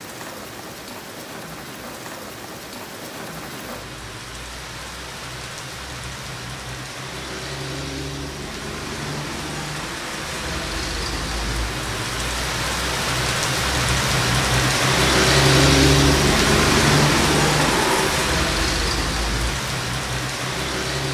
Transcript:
(no speech)